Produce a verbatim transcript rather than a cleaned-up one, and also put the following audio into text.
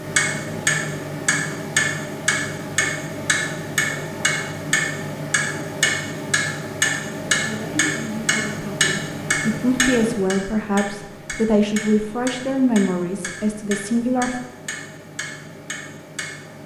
It would be as well, perhaps, that I should refresh their memories as to the singular